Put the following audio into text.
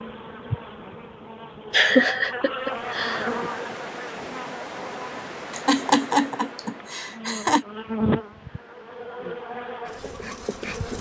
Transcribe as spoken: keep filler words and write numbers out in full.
(no speech)